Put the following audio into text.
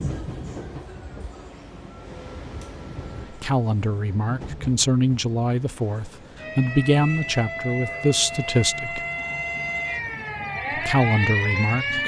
Calendar remark concerning July the 4th, and began the chapter with this statistic. Calendar remark